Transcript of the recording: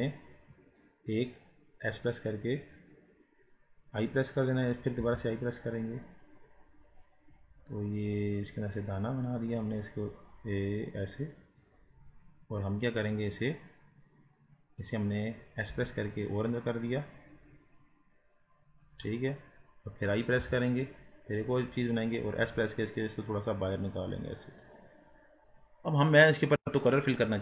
एक S press करके I press कर देना है, फिर दोबारा से I प्रेस करेंगे तो ये इसके अंदर से दाना बना दिया हमने इसको ऐसे। और हम क्या करेंगे, इसे हमने S प्रेस करके और अंदर कर दिया, ठीक है। और फिर I प्रेस करेंगे, फिर एक और चीज़ बनाएंगे और S प्रेस के इसको थोड़ा सा बाहर निकालेंगे ऐसे। अब मैं इसके ऊपर तो कलर फिल करना